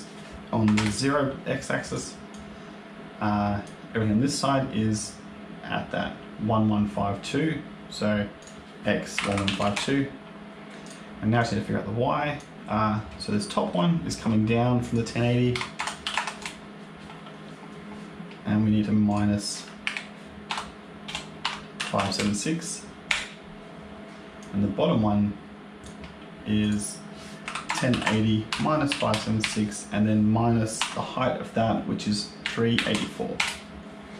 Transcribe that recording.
On the 0 x-axis, everything on this side is at that 1152, so x 1152. And now I just need to figure out the y. So this top one is coming down from the 1080, and we need to minus 576, and the bottom one is 1080 minus 576, and then minus the height of that, which is 384.